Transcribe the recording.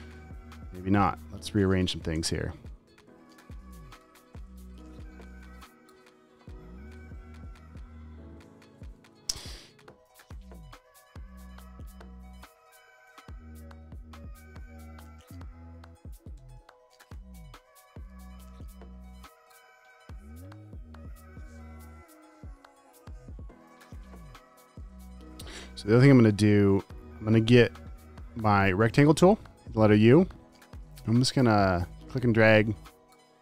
Maybe not. Let's rearrange some things here. So the other thing I'm going to do, I'm going to get my rectangle tool, the letter U. I'm just going to click and drag